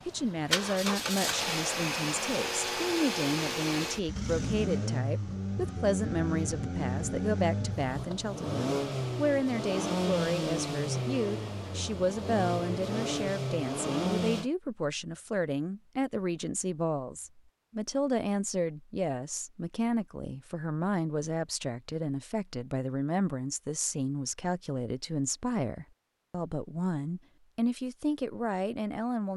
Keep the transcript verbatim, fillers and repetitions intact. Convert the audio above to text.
Kitchen matters are not much to Miss Linton's taste, being a dame of the antique, brocaded type, with pleasant memories of the past that go back to Bath and Cheltenham, where in their days of glory as hers of youth, she was a belle and did her share of dancing with a due proportion of flirting at the Regency balls. Matilda answered yes, mechanically, for her mind was abstracted and affected by the remembrance this scene was calculated to inspire. All but one, and if you think it right, and Ellen will